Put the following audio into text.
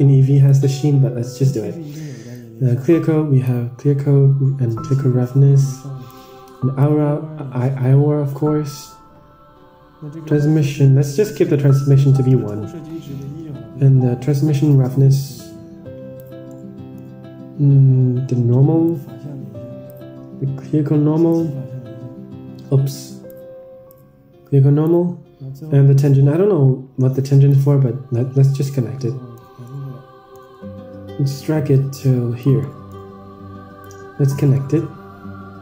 in Eevee has the sheen, but let's just do it. Clear Coat, we have Clear Coat and Clear Coat Roughness. And Iora, of course. Transmission, let's just keep the transmission to be 1. And the transmission roughness. The normal. The Clear Coat normal. Oops. Clear Coat normal. And the tangent, I don't know what the tangent is for, but let's just connect it. Let's drag it to here. Let's connect it.